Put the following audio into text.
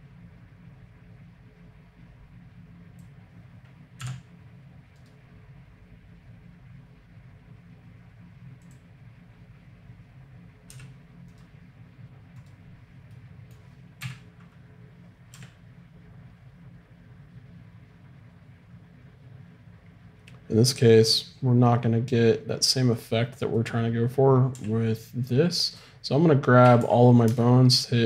In this case, we're not going to get that same effect that we're trying to go for with this. So I'm going to grab all of my bones, hit